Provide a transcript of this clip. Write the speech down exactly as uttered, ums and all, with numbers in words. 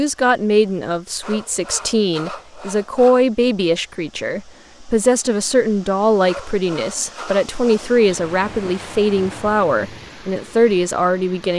Yozgat Maiden of Sweet Sixteen is a coy, babyish creature, possessed of a certain doll-like prettiness, but at twenty-three is a rapidly fading flower, and at thirty is already beginning